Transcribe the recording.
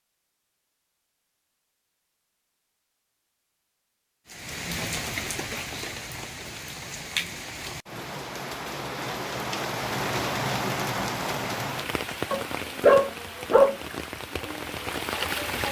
(no speech)